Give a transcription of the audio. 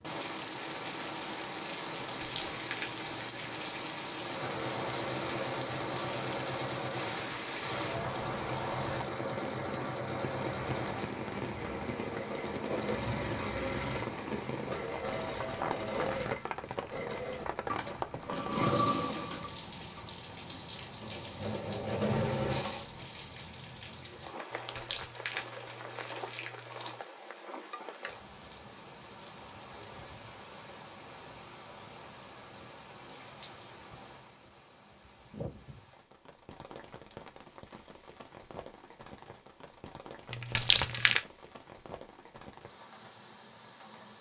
(no speech)